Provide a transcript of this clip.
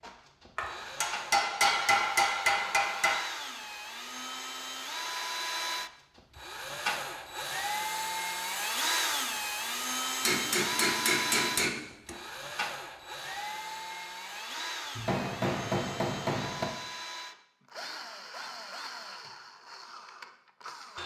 (no speech)